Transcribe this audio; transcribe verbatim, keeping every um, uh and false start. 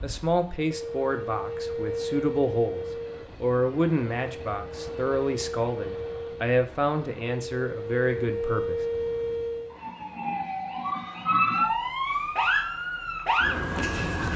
A small pasteboard box with suitable holes, or a wooden matchbox thoroughly scalded, I have found to answer a very good purpose.